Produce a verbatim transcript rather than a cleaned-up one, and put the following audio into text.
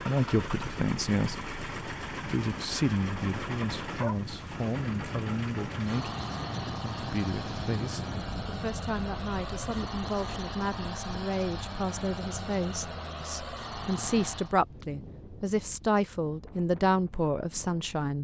I like your pretty fancy house. It is exceedingly beautiful in so far as form and colouring go to make, not the beauty of the face. For the first time that night a sudden convulsion of madness and rage passed over his face, and ceased abruptly, as if stifled in the downpour of sunshine.